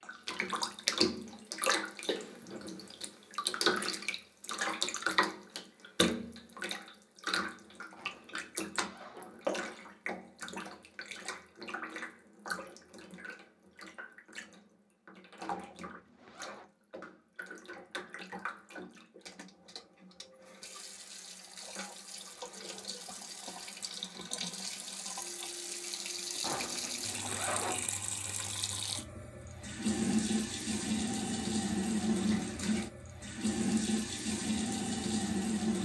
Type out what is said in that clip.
(no speech)